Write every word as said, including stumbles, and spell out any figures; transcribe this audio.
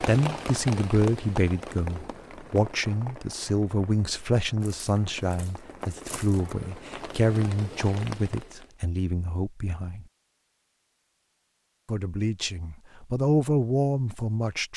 Then, kissing the bird, he bade it go, watching the silver wings flash in the sunshine as it flew away, carrying joy with it and leaving hope behind. For the bleaching, but over warm for much